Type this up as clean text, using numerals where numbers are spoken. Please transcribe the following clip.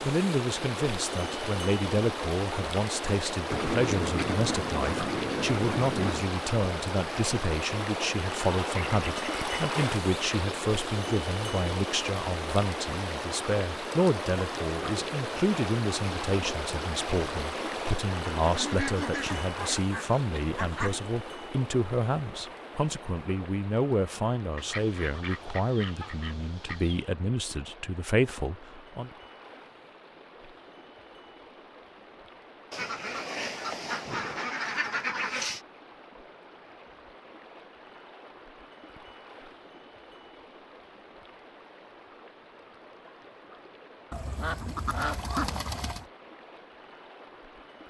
Belinda was convinced that when Lady Delacour had once tasted the pleasures of domestic life, she would not easily return to that dissipation which she had followed from habit, and into which she had first been driven by a mixture of vanity and despair. Lord Delacour is included in this invitation, said Miss Portman, putting the last letter that she had received from Lady Anne Percival into her hands. Consequently, we nowhere find our Saviour requiring the communion to be administered to the faithful on